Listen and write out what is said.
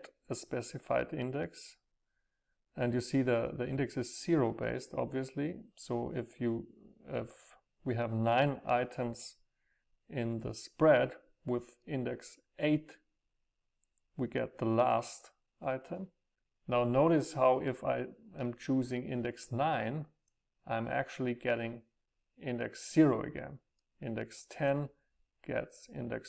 a specified index, and you see the index is 0 based, obviously. So if we have 9 items in the spread with index 8, we get the last item. Now notice how if I am choosing index 9, I'm actually getting index 0 again. Index 10 gets index